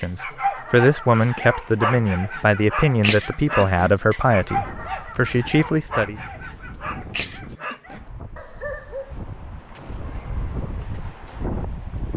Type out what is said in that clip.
For this woman kept the dominion by the opinion that the people had of her piety, for she chiefly studied.